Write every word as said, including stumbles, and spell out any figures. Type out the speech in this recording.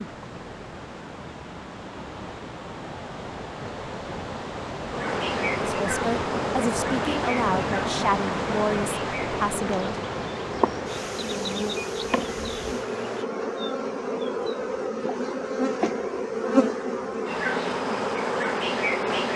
Whisper, as if speaking aloud might shatter the glorious possibility.